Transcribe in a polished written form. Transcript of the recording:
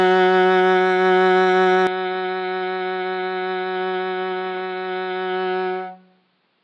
(no speech)